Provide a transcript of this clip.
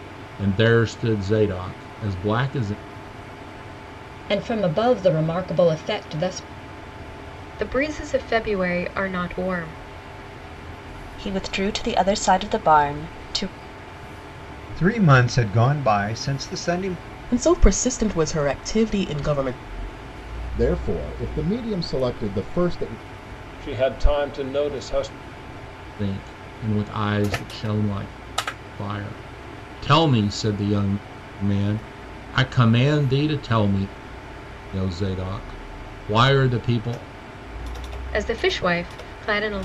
And there stood Zadok, as black as... And from above the remarkable effect thus... The breezes of February are not warm. He withdrew to the other side of the barn to... 3 months had gone by since the Sunday... And so persistent was her activity in government. Therefore, if the medium selected the first that... She had time to notice how... Think, and with eyes that shone like fire. Tell me, said the young man. I command thee to tell me, Zadok. Why are the people... As the fishwife, clad in a